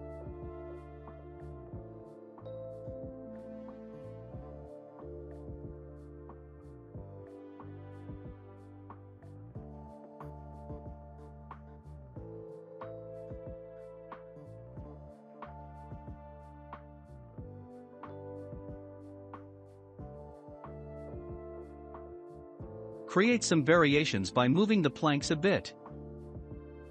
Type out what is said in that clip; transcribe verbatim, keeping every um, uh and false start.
Create some variations by moving the planks a bit.